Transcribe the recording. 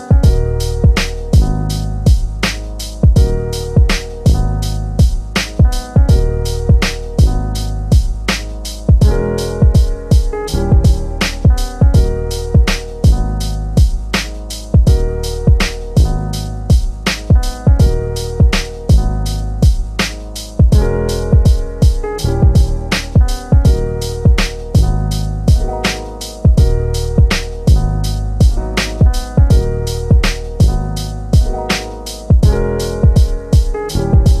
(no speech)